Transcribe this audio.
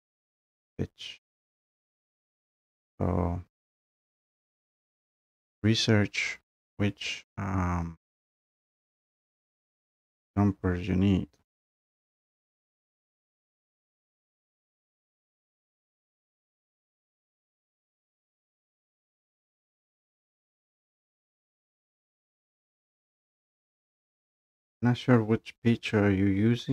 pitch. So research which jumpers you need. Not sure which pitch are you using.